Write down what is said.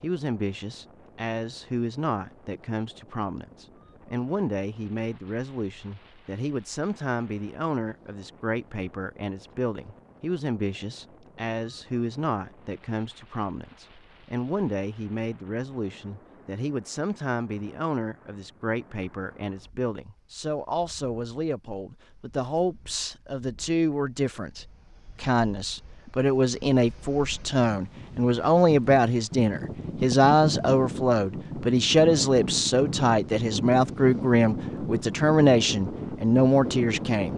He was ambitious, as who is not that comes to prominence, and one day he made the resolution that he would sometime be the owner of this great paper and its building. He was ambitious, as who is not that comes to prominence, and one day he made the resolution that he would sometime be the owner of this great paper and its building. So also was Leopold, but the hopes of the two were different. Kindness, but it was in a forced tone, and was only about his dinner. His eyes overflowed, but he shut his lips so tight that his mouth grew grim with determination, and no more tears came.